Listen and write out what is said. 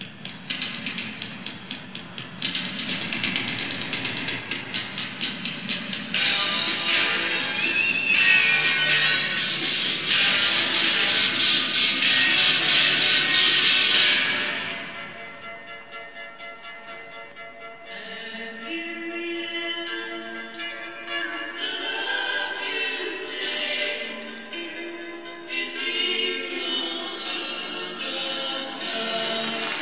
(no speech)